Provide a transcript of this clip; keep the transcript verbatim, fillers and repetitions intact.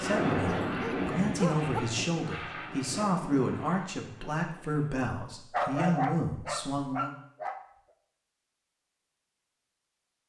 Suddenly, glancing over his shoulder, he saw through an arch of black fir boughs the young moon swung